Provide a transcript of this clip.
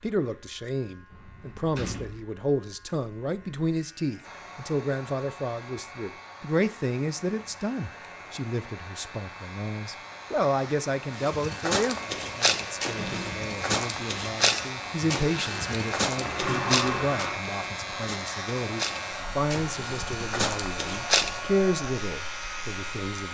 Peter looked ashamed and promised that he would hold his tongue right between his teeth until Grandfather Frog was through. "The great thing is that it's done." She lifted her sparkling eyes. "Well, I guess I can double it for you," Rabbit spoke in an air of energy and modesty. His impatience made it hard to take due regard to Moffat's parting civilities, defiance of Mr. Legarier, cares little for the things of